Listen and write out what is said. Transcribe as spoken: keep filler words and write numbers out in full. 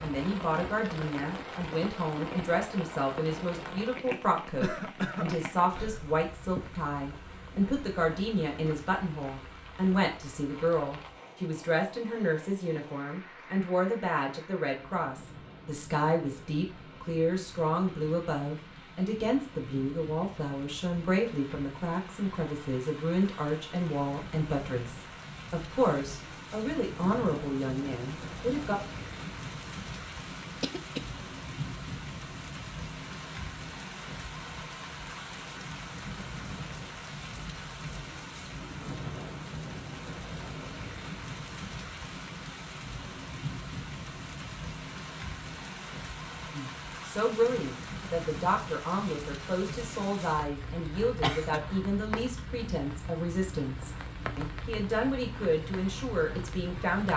And then he bought a gardenia, and went home and dressed himself in his most beautiful frock coat and his softest white silk tie, and put the gardenia in his buttonhole, and went to see the girl. She was dressed in her nurse's uniform, and wore the badge of the Red Cross. The sky was deep, clear, strong blue above, and against the blue the wallflowers shone bravely from the cracks and crevices of ruined arch and wall and buttress. Of course, a really honourable young man would have got so brilliant that the doctor onlooker closed his soul's eyes and yielded without even the least pretense of resistance. He had done what he could to ensure its being found out